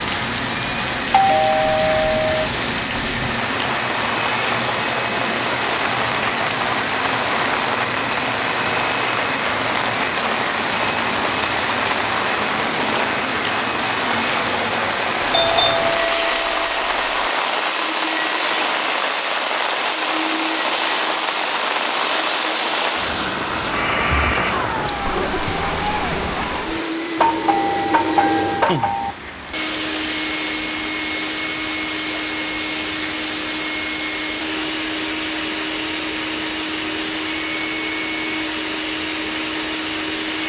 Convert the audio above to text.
(no speech)